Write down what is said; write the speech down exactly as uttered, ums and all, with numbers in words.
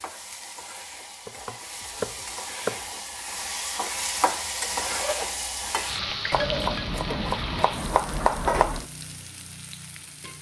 (no speech)